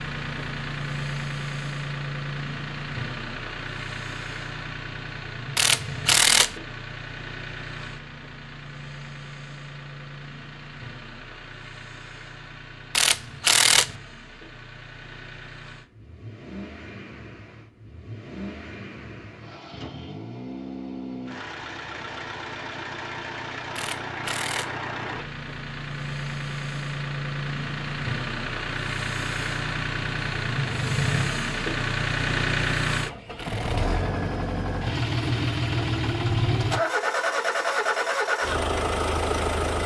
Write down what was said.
(no speech)